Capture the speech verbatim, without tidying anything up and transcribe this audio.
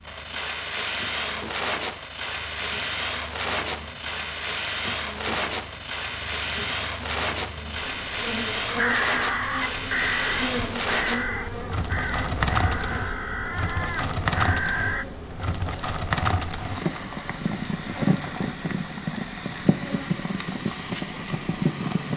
(no speech)